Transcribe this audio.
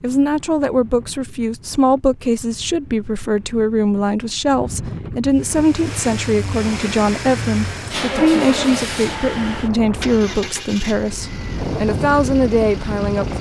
It was natural that where books were few, small bookcases should be referred to a room lined with shelves, and in the 17th century, according to John Evelyn, the 3 nations of Great Britain contained fewer books than Paris. And 1,000 a day piling up